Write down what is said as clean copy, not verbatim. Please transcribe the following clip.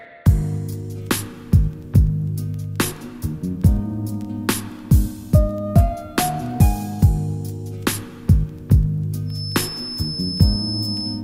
(no speech)